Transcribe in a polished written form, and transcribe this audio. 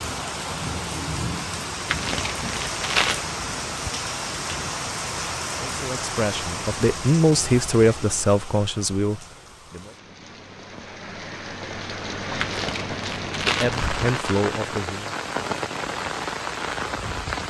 Expression of the inmost history of the self-conscious will ebb and flow of the will.